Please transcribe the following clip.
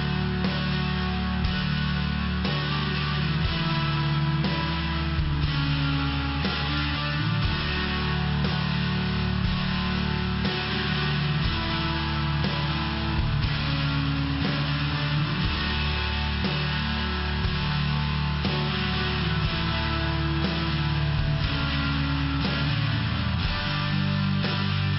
(no speech)